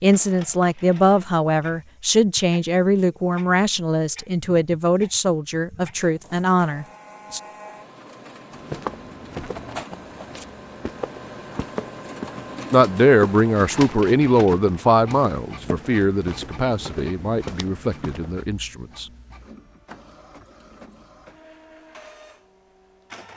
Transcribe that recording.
Incidents like the above, however, should change every lukewarm rationalist into a devoted soldier of truth and honor. Not dare bring our swooper any lower than 5 miles, for fear that its capacity might be reflected in their instruments.